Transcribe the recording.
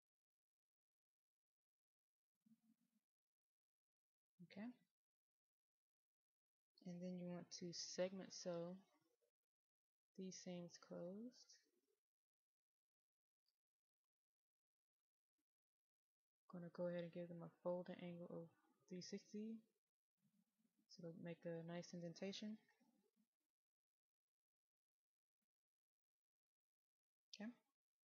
Okay, and then you want to segment sew these seams closed. I'm going to go ahead and give them a folding angle of 360 so they'll make a nice indentation. Okay,